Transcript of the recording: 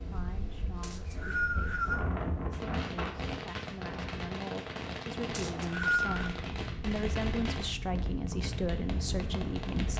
fine, strong, sweet face. Same face, passing around from their mold, was repeated in her son, and the resemblance was striking as he stood in the searching evening